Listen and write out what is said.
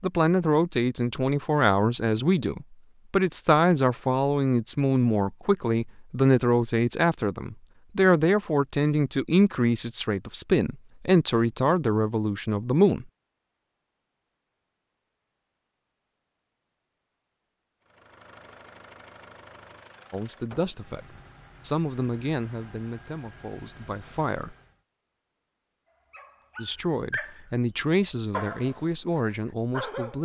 The planet rotates in 24 hours as we do, but its tides are following its moon more quickly than it rotates after them. They are therefore tending to increase its rate of spin and to retard the revolution of the moon. It's the dust effect. Some of them again have been metamorphosed by fire, destroyed, and the traces of their aqueous origin almost obliterated.